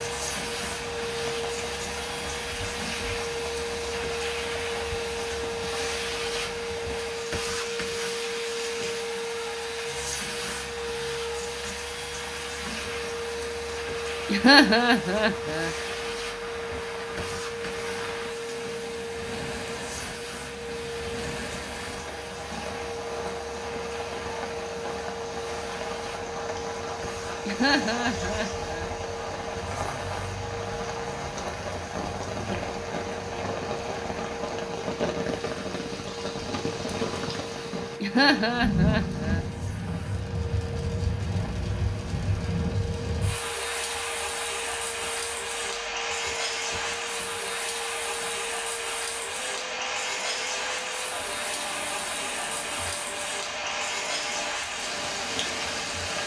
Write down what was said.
(no speech)